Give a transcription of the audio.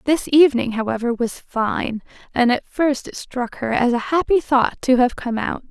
This evening, however, was fine, and at first it struck her as a happy thought to have come out.